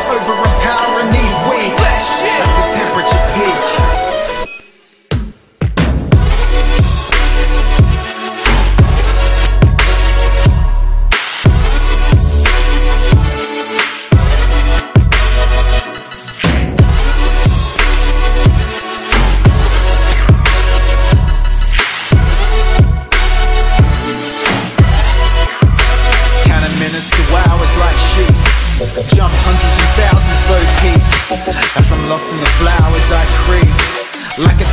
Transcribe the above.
overempowering these weak. Let the temperature peak. Jump hundreds and thousands for the peak. As I'm lost in the flowers I creep like a